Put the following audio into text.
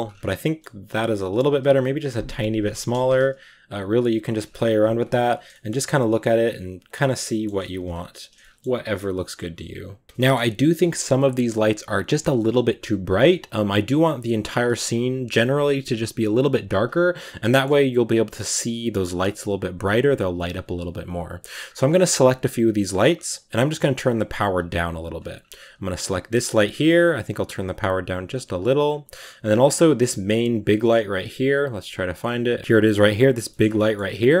but I think that is a little bit better, maybe just a tiny bit smaller. Really, you can just play around with that and just kind of look at it and kind of see what you want, whatever looks good to you. Now, I do think some of these lights are just a little bit too bright. I do want the entire scene generally to just be a little bit darker, and that way you'll be able to see those lights a little bit brighter. They'll light up a little bit more. So I'm going to select a few of these lights, and I'm just going to turn the power down a little bit. I'm going to select this light here. I think I'll turn the power down just a little. And then also this main big light right here. Let's try to find it. Here it is right here, this big light right here.